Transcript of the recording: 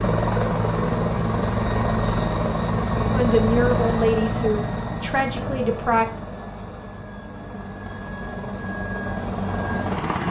One of the near old ladies who tragically deprived